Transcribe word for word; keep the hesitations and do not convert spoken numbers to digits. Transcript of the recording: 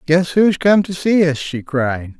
"Guess who's come to see us?" she cried.